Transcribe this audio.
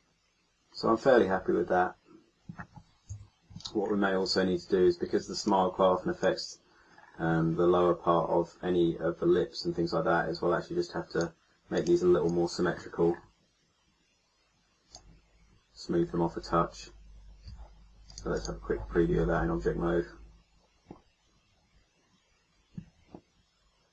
So I'm fairly happy with that. What we may also need to do is, because the smile quite often affects the lower part of any of the lips and things like that, is we'll actually just have to make these a little more symmetrical. Smooth them off a touch. So let's have a quick preview of that in object mode.